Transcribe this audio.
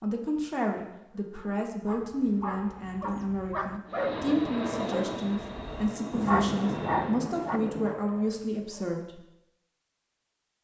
On the contrary, the press, both in England and in America, teemed with suggestions and suppositions, most of which were obviously absurd.